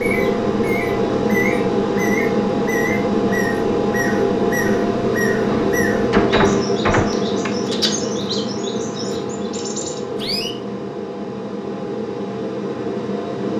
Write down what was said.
(no speech)